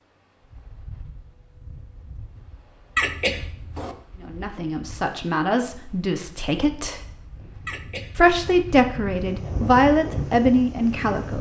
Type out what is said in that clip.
I know nothing of such matters, deuce take it. Freshly decorated, violet, ebony, and calico